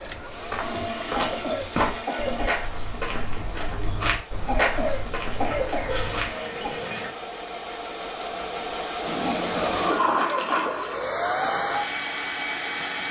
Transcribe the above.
(no speech)